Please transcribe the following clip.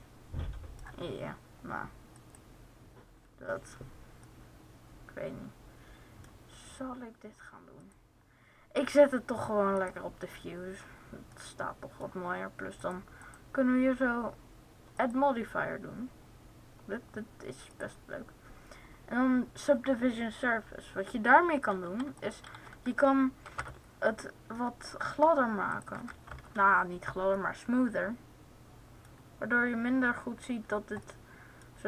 Ja, maar dat, ik weet niet. Zal ik dit gaan doen? Ik zet het toch gewoon lekker op de views. Het staat toch wat mooier. Plus dan kunnen we hier zo add modifier doen. Dit is best leuk. En dan subdivision surface. Wat je daarmee kan doen is, je kan het wat gladder maken. Nou, niet gladder, maar smoother. Waardoor je minder goed ziet dat dit